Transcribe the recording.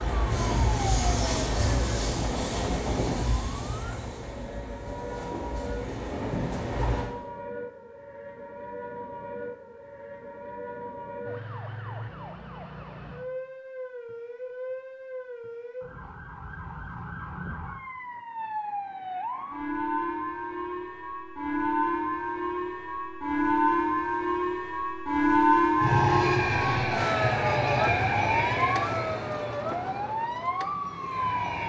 (no speech)